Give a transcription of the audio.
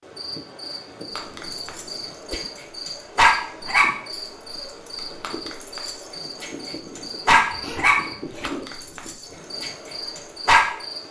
(no speech)